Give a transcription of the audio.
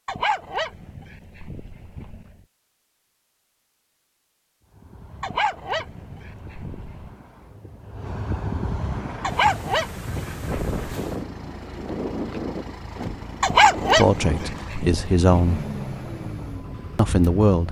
Project is his own. Enough in the world.